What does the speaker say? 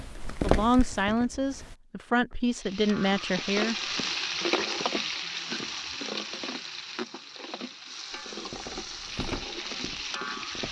The long silences, the front piece that didn't match her hair.